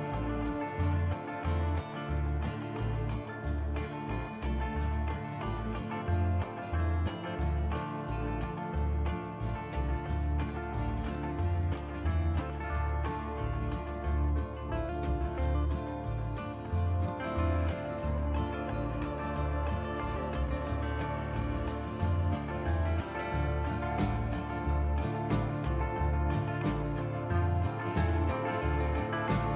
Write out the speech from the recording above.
(no speech)